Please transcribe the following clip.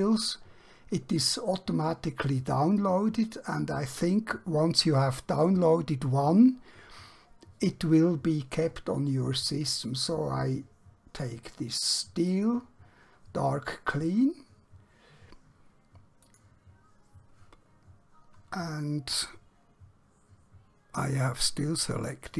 it is automatically downloaded, and I think once you have downloaded one, it will be kept on your system. So I take this steel dark clean and I have still selected